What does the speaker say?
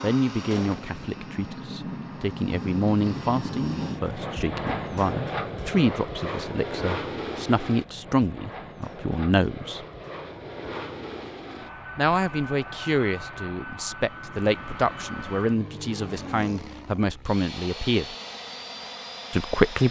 Then you begin your Catholic treatise, taking every morning fasting, first shaking the vial, 3 drops of this elixir, snuffing it strongly up your nose. Now I have been very curious to inspect the late productions wherein the beauties of this kind have most prominently appeared. To quickly